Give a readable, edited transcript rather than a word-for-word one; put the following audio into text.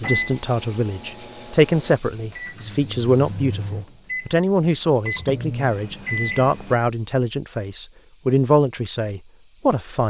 the distant Tartar village. Taken separately, his features were not beautiful, but anyone who saw his stately carriage and his dark-browed, intelligent face would involuntarily say, "What a fine